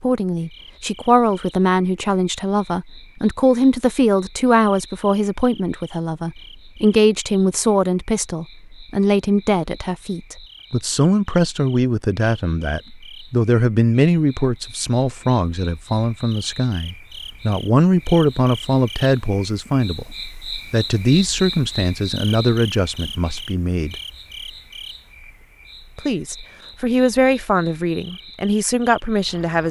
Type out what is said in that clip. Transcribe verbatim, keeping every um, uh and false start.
Accordingly, she quarrelled with the man who challenged her lover, and called him to the field two hours before his appointment with her lover, engaged him with sword and pistol, and laid him dead at her feet. But so impressed are we with the datum that, though there have been many reports of small frogs that have fallen from the sky, not one report upon a fall of tadpoles is findable, that to these circumstances another adjustment must be made. Pleased, for he was very fond of reading, and he soon got permission to have his